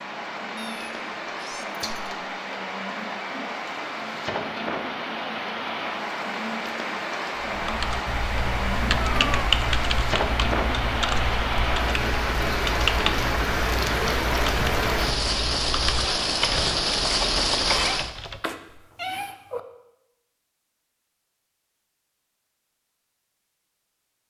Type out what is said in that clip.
(no speech)